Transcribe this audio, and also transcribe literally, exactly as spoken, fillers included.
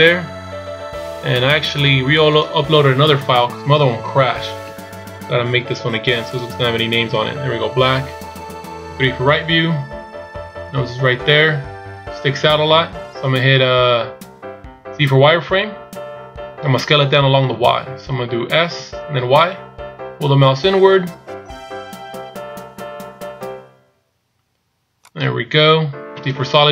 there, and I actually re-uploaded another file because my other one crashed. Gotta make this one again so it doesn't have any names on it. There we go, black. Ready for right view. Notice it's right there. Sticks out a lot. So I'm gonna hit uh, Z for wireframe. I'm gonna scale it down along the Y. So I'm gonna do S and then Y. Pull the mouse inward. There we go. Z for solid.